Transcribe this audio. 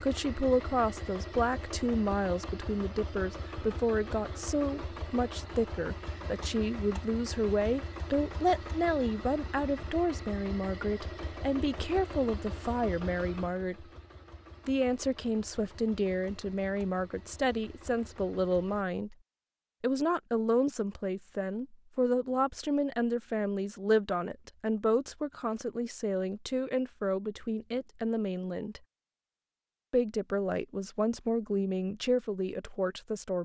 could she pull across those black 2 miles between the dippers before it got so much thicker that she would lose her way? Don't let Nellie run out of doors, Mary Margaret, and be careful of the fire, Mary Margaret. The answer came swift and dear into Mary Margaret's steady, sensible little mind. It was not a lonesome place then, for the lobstermen and their families lived on it, and boats were constantly sailing to and fro between it and the mainland. Big Dipper light was once more gleaming cheerfully athwart the storm.